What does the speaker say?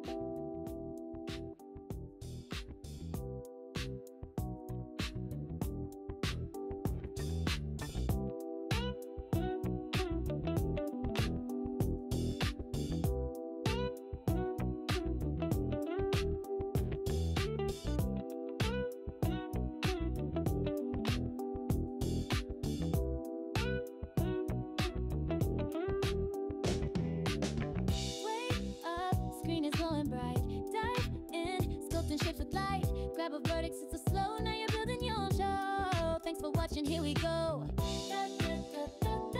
Grab a verdict, it's so slow, now you're building your show. Thanks for watching, here we go.